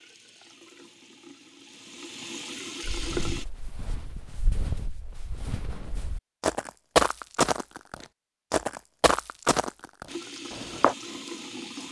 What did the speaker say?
(no speech)